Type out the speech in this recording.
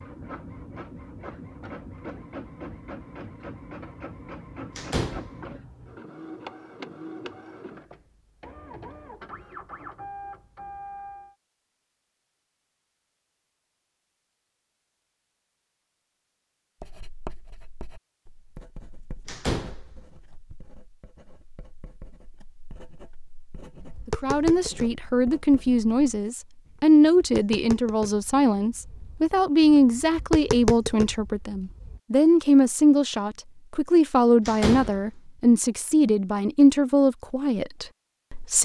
The crowd in the street heard the confused noises and noted the intervals of silence without being exactly able to interpret them. Then came a single shot, quickly followed by another, and succeeded by an interval of quiet.